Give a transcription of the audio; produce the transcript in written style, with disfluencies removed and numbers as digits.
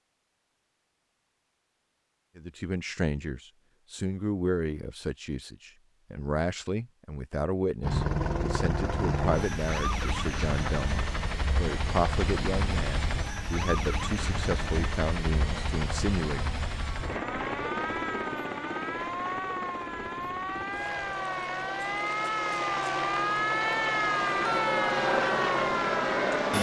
Hitherto been strangers, soon grew weary of such usage, and rashly, and without a witness, consented to a private marriage with Sir John Belmont, a very profligate young man, who had but too successfully found means to insinuate